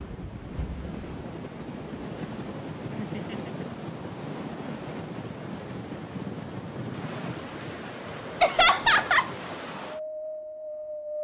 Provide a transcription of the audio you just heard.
(no speech)